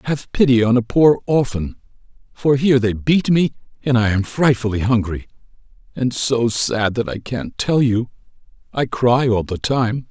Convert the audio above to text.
Have pity on a poor orphan, for here they beat me, and I am frightfully hungry, and so sad that I can't tell you. I cry all the time.